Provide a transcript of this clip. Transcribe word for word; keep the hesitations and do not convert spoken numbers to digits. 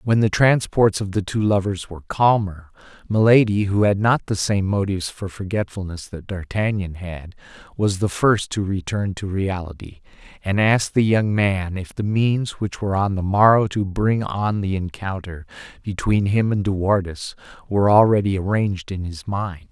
When the transports of the two lovers were calmer, Milady, who had not the same motives for forgetfulness that D'Artagnan had, was the first to return to reality, and asked the young man if the means which were on the morrow to bring on the encounter between him and De Wardes were already arranged in his mind.